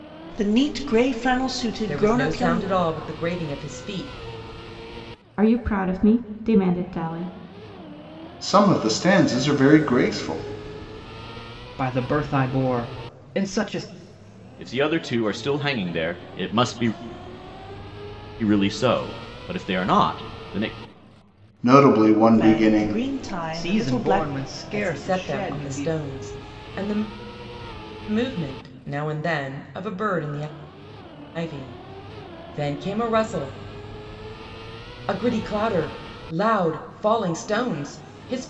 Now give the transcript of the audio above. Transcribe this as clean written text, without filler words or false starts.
The neat gray flannel-suited grown-up... There was no sound at all but the grating of his feet. Are you proud of me? Demanded Dally. Some of the stanzas are very graceful. By the birth I bore, in such a... If the other two are still hanging there, it must be really so. But if they are not, then it... Notably one beginning. Green tie, season born when scarce set them on the stones, and the movement, now and then, of a bird in the ivy. Then came a rustle, a gritty clatter, loud falling stones. His